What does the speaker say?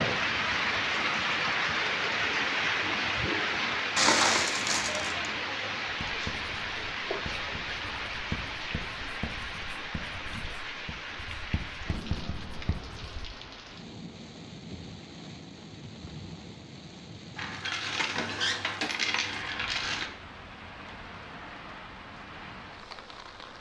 (no speech)